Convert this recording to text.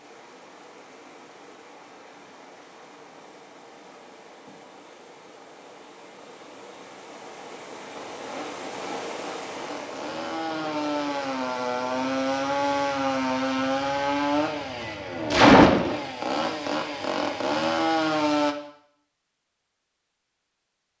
(no speech)